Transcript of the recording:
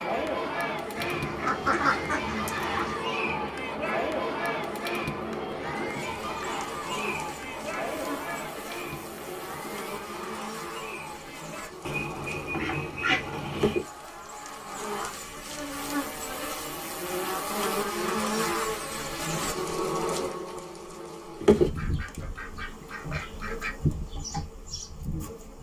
(no speech)